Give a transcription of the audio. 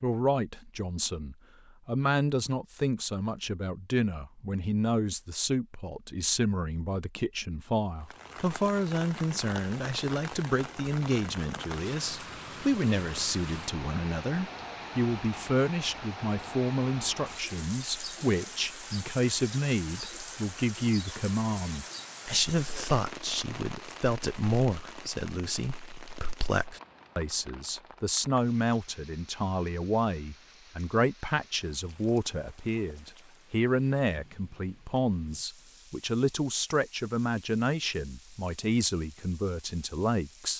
"You're right, Johnson. A man does not think so much about dinner when he knows the soup pot is simmering by the kitchen fire." "So far as I'm concerned, I should like to break the engagement, Julius. We were never suited to one another." "You will be furnished with my formal instructions, which, in case of need, will give you the command." "I should have thought she would have felt it more," said Lucy, perplexed. The snow melted entirely away, and great patches of water appeared, here and there complete ponds, which a little stretch of imagination might easily convert into lakes.